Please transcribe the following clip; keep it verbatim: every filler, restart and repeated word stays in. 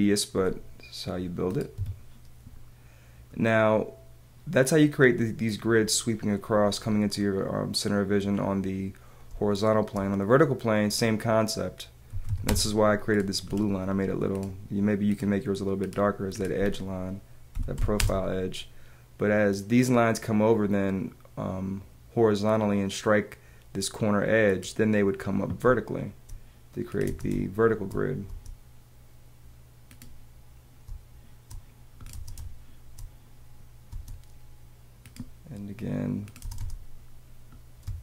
but this is how you build it. Now, that's how you create the, these grids sweeping across, coming into your um, center of vision on the horizontal plane. On the vertical plane, same concept. And this is why I created this blue line. I made it little. Maybe you can make yours a little bit darker as that edge line, that profile edge. But as these lines come over then um, horizontally and strike this corner edge, then they would come up vertically to create the vertical grid. And again,